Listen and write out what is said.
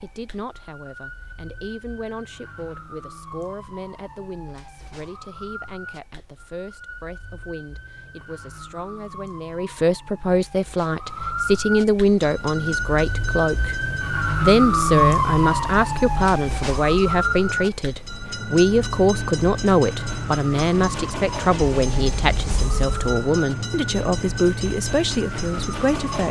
It did not, however, and even when on shipboard with a score of men at the windlass, ready to heave anchor at the first breath of wind, it was as strong as when Mary first proposed their flight, sitting in the window on his great cloak. Then, sir, I must ask your pardon for the way you have been treated. We, of course, could not know it, but a man must expect trouble when he attaches himself to a woman. The expenditure of his booty especially appears with great effect